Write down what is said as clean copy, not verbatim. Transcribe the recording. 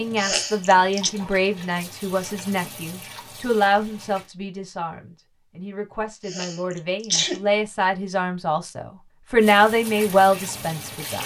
King asked the valiant and brave knight, who was his nephew, to allow himself to be disarmed, and he requested my Lord Yvain to lay aside his arms also, for now they may well dispense with them.